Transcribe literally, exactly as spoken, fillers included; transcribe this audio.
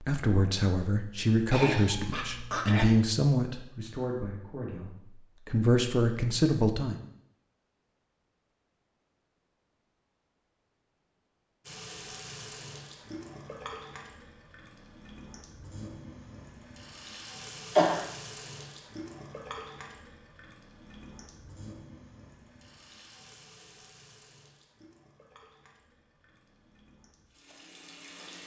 Afterwards, however, she recovered her speech, and being somewhat restored by a cordial, conversed for a considerable time.